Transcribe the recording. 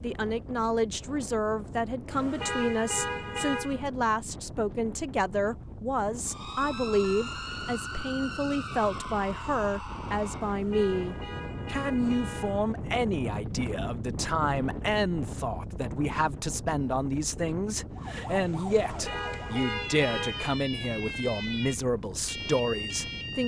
the unacknowledged reserve that had come between us since we had last spoken together was, I believe, as painfully felt by her as by me. Can you form any idea of the time and thought that we have to spend on these things? And yet, you dare to come in here with your miserable stories.